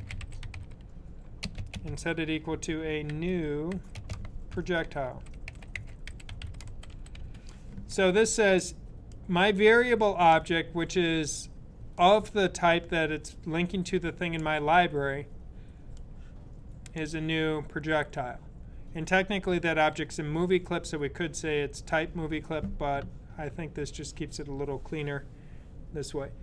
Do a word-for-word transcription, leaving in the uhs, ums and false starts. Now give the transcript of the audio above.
and set it equal to a new projectile. So this says my variable object, which is of the type that it's linking to the thing in my library, is a new projectile. And technically that object's a movie clip, so we could say it's type movie clip, but I think this just keeps it a little cleaner this way.